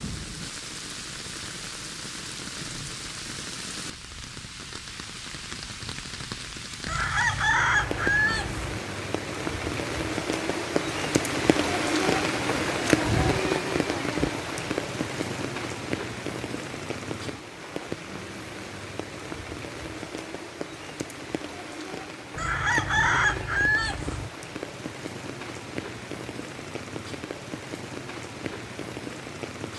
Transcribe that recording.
(no speech)